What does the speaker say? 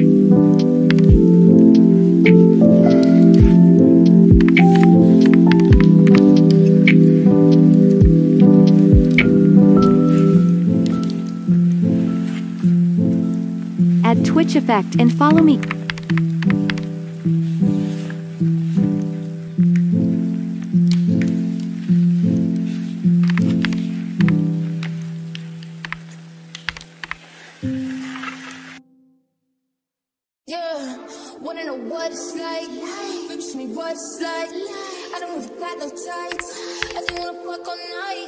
Add Twitch effect and follow me. Yeah, wanna know what it's like? Teach me what it's like. I don't really got no tights. I just wanna fuck all night.